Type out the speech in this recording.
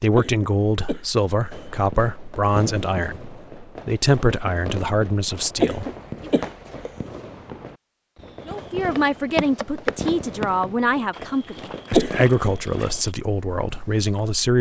They worked in gold, silver, copper, bronze, and iron. They tempered iron to the hardness of steel. No fear of my forgetting to put the tea to draw when I have company. Agriculturalists of the Old World, raising all the cereals